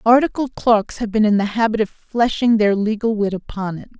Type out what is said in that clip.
Articled clerks have been in the habit of fleshing their legal wit upon it.